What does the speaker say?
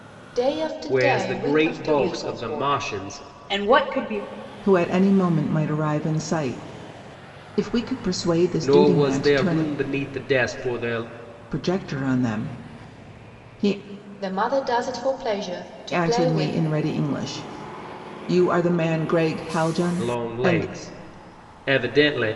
Whereas the great bulks of the Martians, and what could be, who at any moment might arrive in sight. If we could persuade this duty man to turn room beneath the desk for their projector on them. The mother does it for pleasure. Answered me in ready English. You are the man Greg Haljan? Long legs. Evidently.